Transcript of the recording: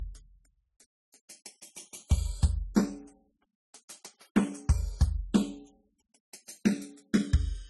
(no speech)